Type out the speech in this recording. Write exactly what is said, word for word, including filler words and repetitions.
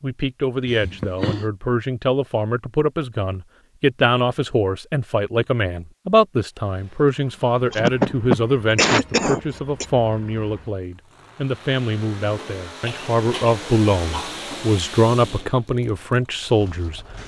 We peeked over the edge, though, and heard Pershing tell the farmer to put up his gun, get down off his horse, and fight like a man. About this time, Pershing's father added to his other ventures the purchase of a farm near Laclede, and the family moved out there. French harbor of Boulogne was drawn up a company of French soldiers